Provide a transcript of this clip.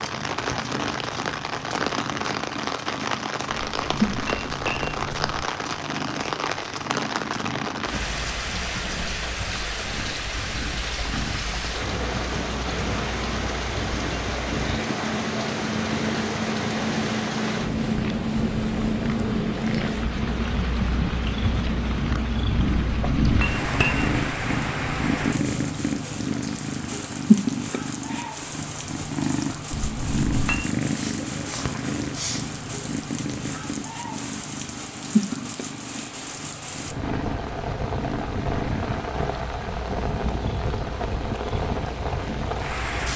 (no speech)